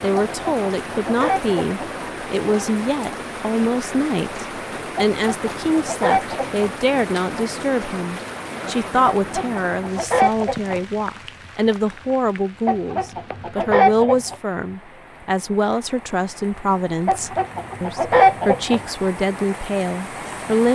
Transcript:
They were told it could not be. It was yet almost night, and as the king slept, they dared not disturb him. She thought with terror of this solitary walk and of the horrible ghouls, but her will was firm, as well as her trust in Providence. Her cheeks were deadly pale, her limbs